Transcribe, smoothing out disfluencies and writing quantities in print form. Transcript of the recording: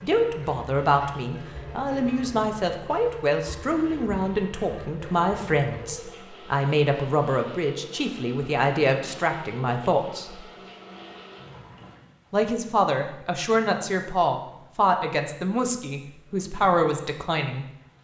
Don't bother about me. I'll amuse myself quite well strolling round and talking to my friends. I made up a rubber bridge chiefly with the idea of distracting my thoughts. Like his father, Ashur-natsir-pal fought against the Muski, whose power was declining.